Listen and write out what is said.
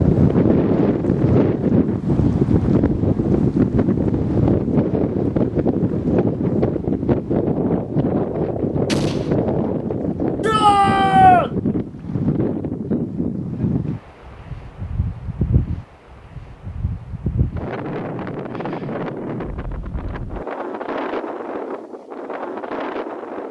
(no speech)